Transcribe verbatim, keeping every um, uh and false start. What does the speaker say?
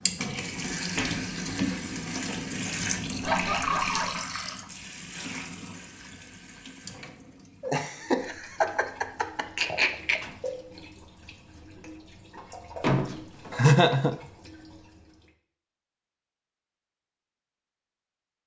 (no speech)